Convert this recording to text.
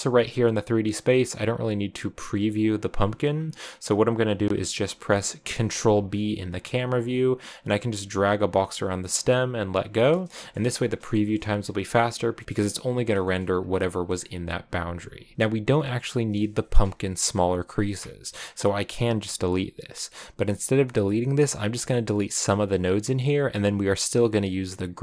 So right here in the 3D space, I don't really need to preview the pumpkin. So what I'm going to do is just press Control B in the camera view, and I can just drag a box around the stem and let go. And this way the preview times will be faster because it's only going to render whatever was in that boundary. Now we don't actually need the pumpkin smaller creases, so I can just delete this. But instead of deleting this, I'm just going to delete some of the nodes in here, and then we are still going to use the